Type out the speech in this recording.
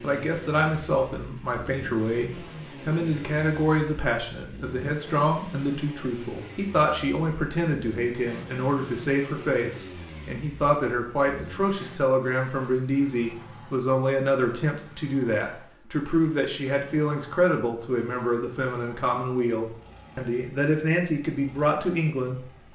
But I guess that I myself, in my fainter way, come into the category of the passionate, of the headstrong, and the too truthful. He thought she only pretended to hate him in order to save her face, and he thought that her quite atrocious telegram from Brindisi was only another attempt to do that, to prove that she had feelings credible to a member of the feminine commonweal, and that if Nancy could be brought to England